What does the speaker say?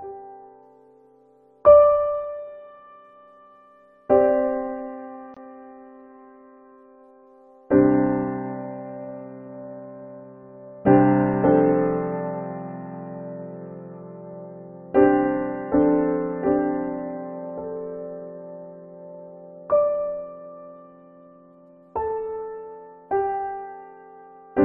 (no speech)